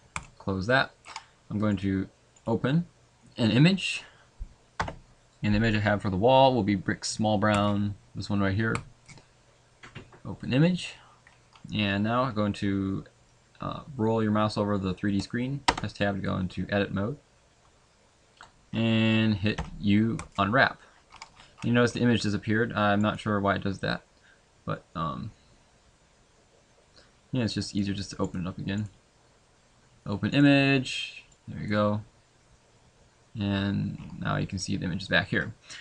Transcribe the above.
Close that. I'm going to open an image. And the image I have for the wall will be brick small brown, this one right here. Open image. And now I'm going to roll your mouse over the 3D screen. Press tab to go into edit mode. And hit U unwrap. You notice the image disappeared. I'm not sure why it does that. But yeah, it's just easier just to open it up again. Open image. There you go. And now you can see the image is back here.